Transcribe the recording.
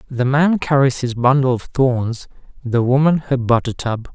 The man carries his bundle of thorns, the woman her butter tub.